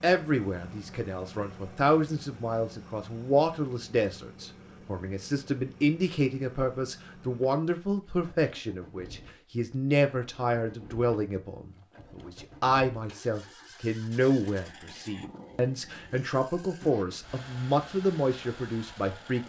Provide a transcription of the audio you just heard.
Everywhere these canals run for thousands of miles across waterless deserts, forming a system and indicating a purpose, the wonderful perfection of which he is never tired of dwelling upon, but which I myself can nowhere perceive. And tropical forests of much of the moisture produced by frequent